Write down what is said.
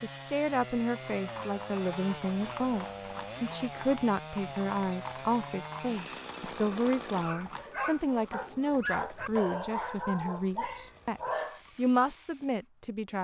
It stared up in her face like the living thing it was, and she could not take her eyes off its face. A silvery flower, something like a snowdrop, grew just within her reach. "You must submit to be tried.